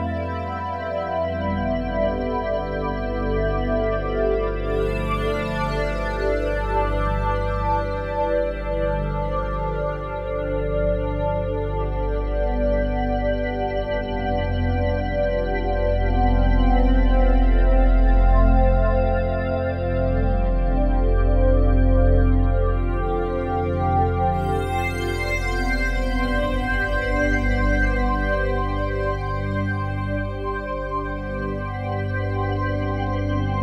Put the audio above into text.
(no speech)